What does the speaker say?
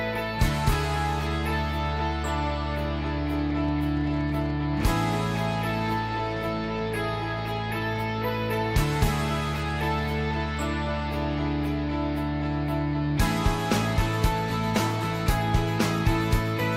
(no speech)